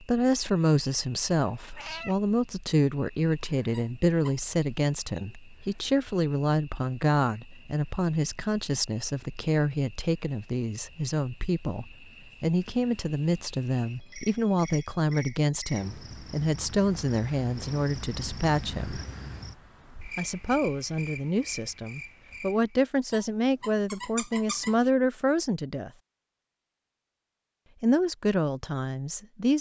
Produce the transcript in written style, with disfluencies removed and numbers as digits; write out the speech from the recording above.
But as for Moses himself, while the multitude were irritated and bitterly set against him, he cheerfully relied upon God and upon his consciousness of the care he had taken of these, his own people, and he came into the midst of them, even while they clamored against him, and had stones in their hands in order to dispatch him. I suppose, under the new system, but what difference does it make whether the poor thing is smothered or frozen to death? In those good old times, these